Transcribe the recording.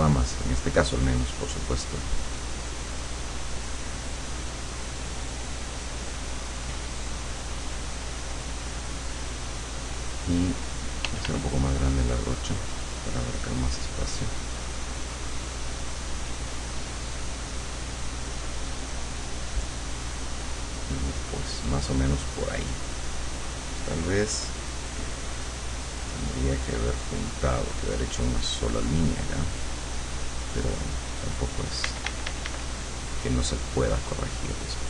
ramas, en este caso al menos, por supuesto. Y voy a hacer un poco más grande la brocha para abarcar más espacio. Y pues más o menos por ahí. Tal vez tendría que haber juntado, que haber hecho una sola línea acá, pero tampoco es que no se pueda corregir después.